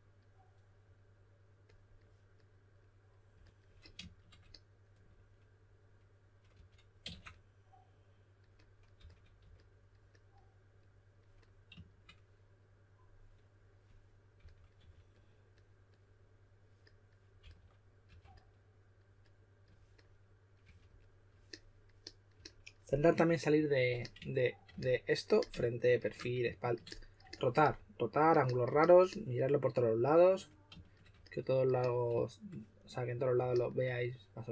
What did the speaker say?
Intentar también salir de esto, frente, perfil, espalda. Rotar, ángulos raros, mirarlo por todos los lados. Que todos lados, o sea, que en todos los lados lo veáis más o menos.